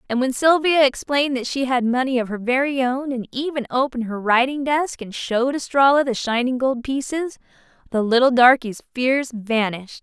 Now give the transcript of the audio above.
And when Sylvia explained that she had money of her very own and even opened her writing desk and showed Estralla the shining gold pieces, the little darky's fears vanished.